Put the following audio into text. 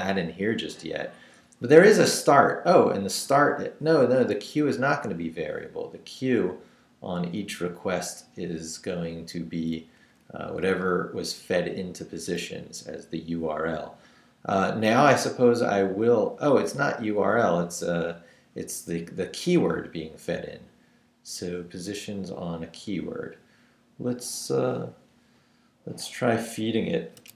that in here just yet. But there is a start. Oh, and the start, no, the queue is not going to be variable. The queue on each request is going to be whatever was fed into positions as the URL. Now I suppose I will, oh, it's not URL, it's the keyword being fed in. So positions on a keyword. Let's try feeding it